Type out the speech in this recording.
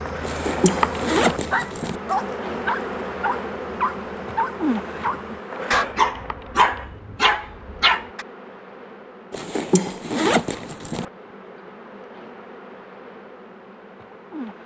(no speech)